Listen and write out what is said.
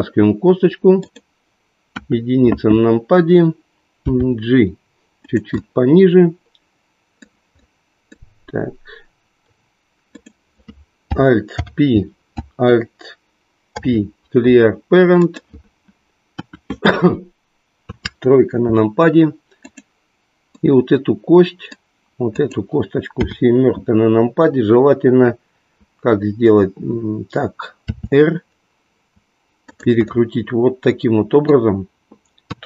Вытаскиваем косточку. Единица на нампаде. G чуть-чуть пониже. Так. Alt-P. Alt-P. Clear Parent. Тройка на нампаде. И вот эту кость, вот эту косточку 7 на нампаде желательно как сделать? Так, R. Перекрутить вот таким вот образом.